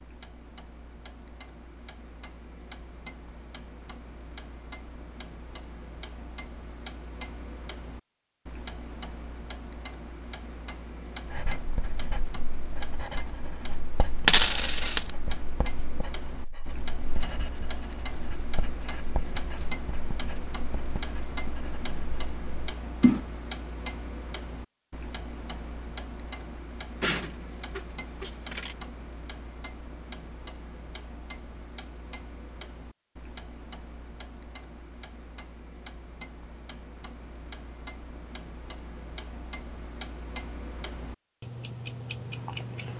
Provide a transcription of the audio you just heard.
(no speech)